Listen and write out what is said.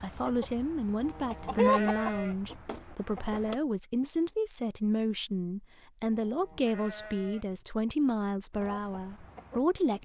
I followed him and went back to the main lounge. The propeller was instantly set in motion, and the log gave our speed as 20 miles per hour. Broad